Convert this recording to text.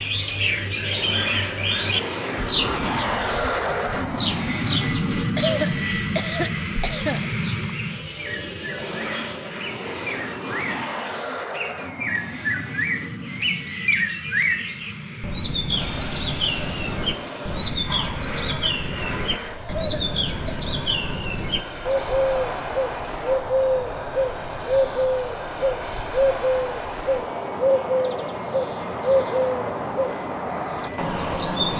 (no speech)